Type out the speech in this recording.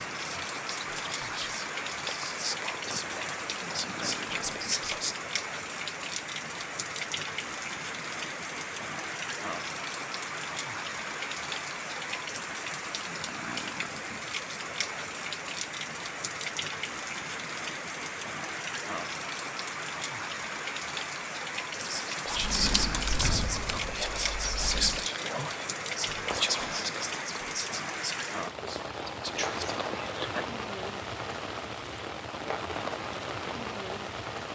(no speech)